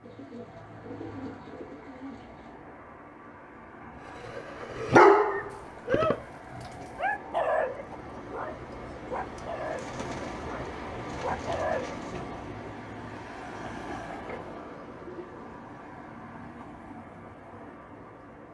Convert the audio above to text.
(no speech)